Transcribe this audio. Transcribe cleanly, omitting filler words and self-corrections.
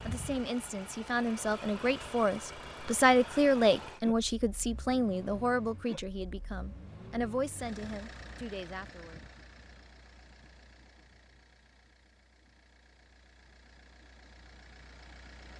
At the same instant, he found himself in a great forest, beside a clear lake, in which he could see plainly the horrible creature he had become, and a voice said to him 2 days afterward,